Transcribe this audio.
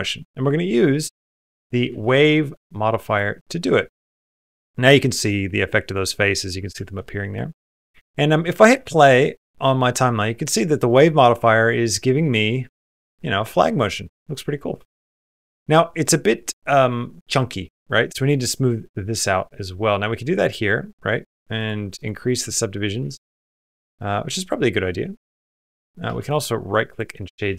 expression. And we're going to use the wave modifier to do it. Now you can see the effect of those faces. You can see them appearing there. And if I hit play on my timeline, you can see that the wave modifier is giving me, flag motion. Looks pretty cool. Now it's a bit chunky, right? So we need to smooth this out as well. Now we can do that here, right? And increase the subdivisions, which is probably a good idea. We can also right click and shade